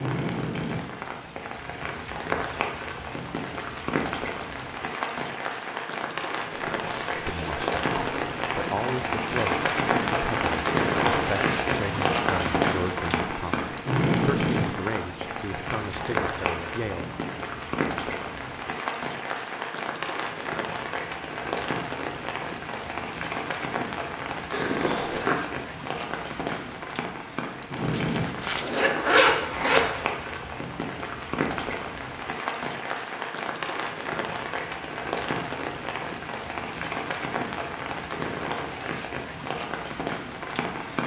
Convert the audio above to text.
Always the flow of happiness inspects the flaming sun of rose-rimmed tongues. Bursting with rage, the astonished dignitary of Yale